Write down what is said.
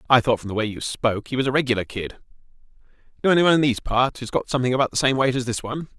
I thought from the way you spoke he was a regular kid. Know anyone in these parts who's got something about the same weight as this one?